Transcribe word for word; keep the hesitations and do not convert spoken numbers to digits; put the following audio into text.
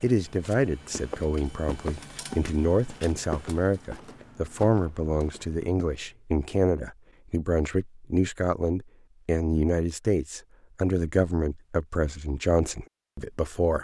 "It is divided," said Colleen promptly, "into North and South America. The former belongs to the English in Canada, New Brunswick, New Scotland, and the United States, under the government of President Johnson. Before